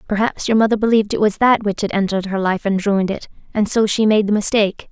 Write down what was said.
Perhaps your mother believed it was that which had entered her life and ruined it, and so she made the mistake.